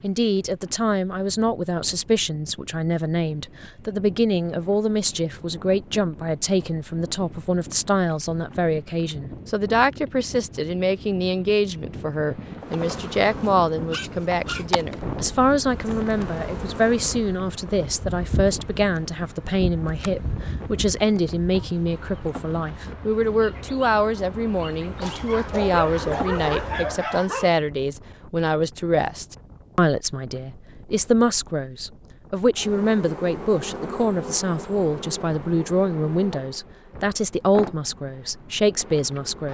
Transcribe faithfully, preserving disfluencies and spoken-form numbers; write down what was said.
Indeed, at the time I was not without suspicions, which I never named, that the beginning of all the mischief was a great jump I had taken from the top of one of the stiles on that very occasion. So the doctor persisted in making the engagement for her, and Mister Jack Maldon was to come back to dinner. As far as I can remember, it was very soon after this that I first began to have the pain in my hip, which has ended in making me a cripple for life. We were to work two hours every morning and two or three hours every night, except on Saturdays, when I was to rest. Violets, my dear, it's the musk rose, of which you remember the great bush at the corner of the south wall, just by the blue drawing-room windows. That is the old musk rose, Shakespeare's musk rose.